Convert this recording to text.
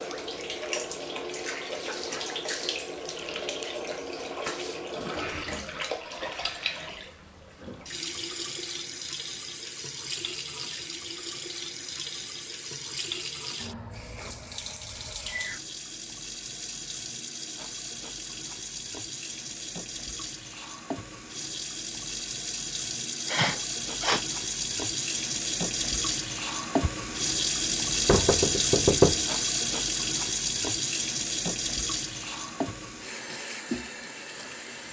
(no speech)